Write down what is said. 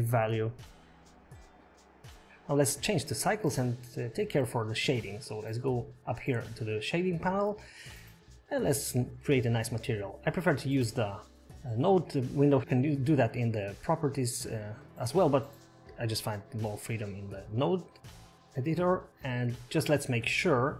value. Now let's change the cycles and take care for the shading. So let's go up here to the shading panel and let's create a nice material. I prefer to use the node window. You can do that in the properties as well, but I just find more freedom in the node editor. And just let's make sure